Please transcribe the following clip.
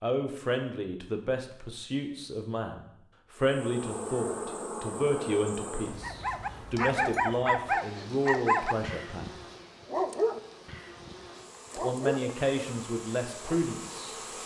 O friendly to the best pursuits of man, friendly to thought, to virtue and to peace, domestic life in rural pleasure path. On many occasions with less prudence,